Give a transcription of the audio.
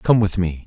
Come with me.